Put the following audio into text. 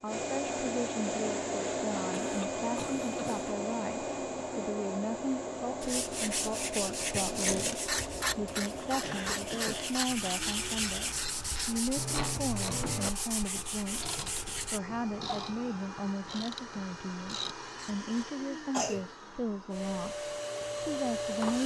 Our fresh provisions were of course put on, and the captain had stopped our ride, so that we had nothing but salt beef and salt pork brought with us, with the exception of a very small duck on Sunday. We missed the corn on account of its length, for habit had made them almost necessary to me, and each of your fingers fills the lot. 2 bags of